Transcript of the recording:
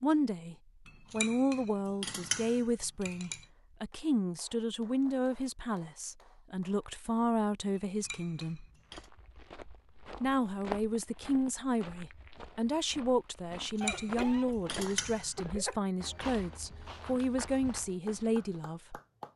One day, when all the world was gay with spring, a king stood at a window of his palace and looked far out over his kingdom. Now her way was the king's highway, and as she walked there she met a young lord who was dressed in his finest clothes, for he was going to see his lady love.